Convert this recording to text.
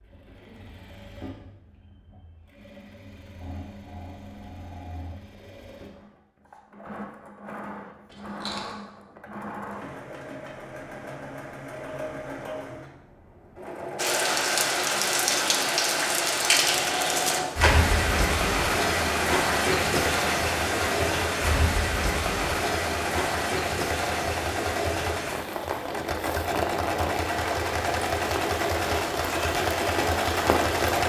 (no speech)